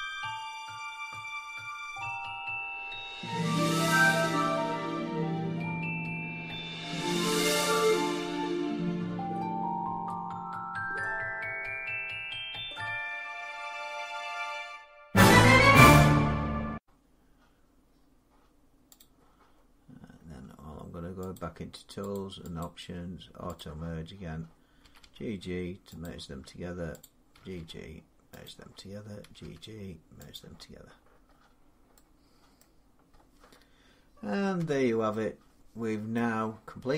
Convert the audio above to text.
Back into tools and options, auto merge again, GG to merge them together, GG, merge them together, GG, merge them together. And there you have it. We've now completed